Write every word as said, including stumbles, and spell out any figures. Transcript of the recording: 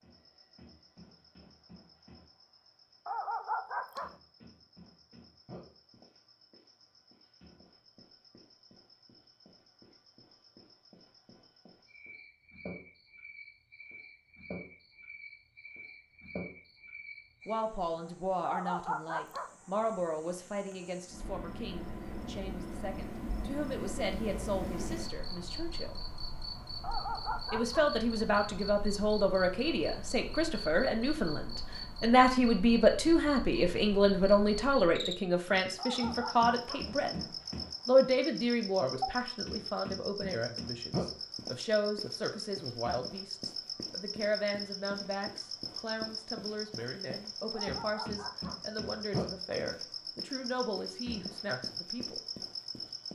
While Paul and Dubois are not in life, Marlborough was fighting against his former king, James the Second, to whom it was said he had sold his sister, Miss Churchill. It was felt that he was about to give up his hold over Acadia, Saint Christopher, and Newfoundland, and that he would be but too happy if England would only tolerate the King of France fishing for cod at Cape Breton. Lord David Dirry-Moir was passionately fond of open-air exhibitions, of shows, of circuses with wild beasts, of the caravans of mountebanks, clowns, tumblers, merry men, open-air farces, and the wonders of the fair. The true noble is he who smacks of the people.